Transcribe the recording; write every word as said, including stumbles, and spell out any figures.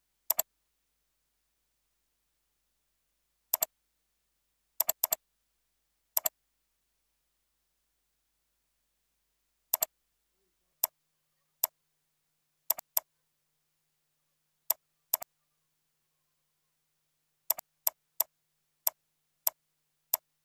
(no speech)